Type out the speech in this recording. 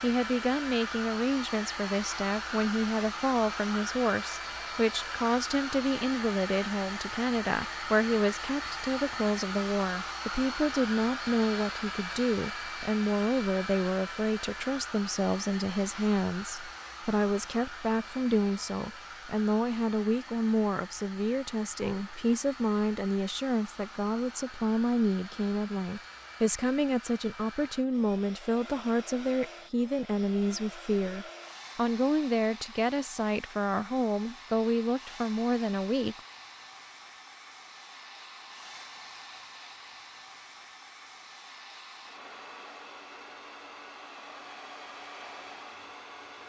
He had begun making arrangements for this step when he had a fall from his horse, which caused him to be invalided home to Canada, where he was kept till the close of the war. The people did not know what he could do, and moreover they were afraid to trust themselves into his hands. But I was kept back from doing so, and though I had a week or more of severe testing, peace of mind and the assurance that God would supply my need came at length. His coming at such an opportune moment filled the hearts of their heathen enemies with fear. On going there to get a site for our home, though we looked for more than a week,